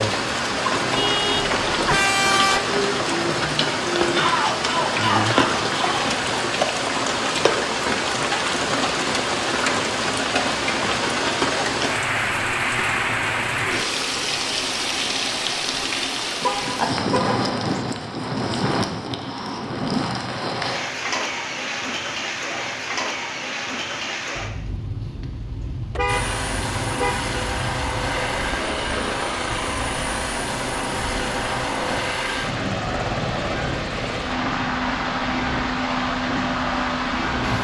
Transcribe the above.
(no speech)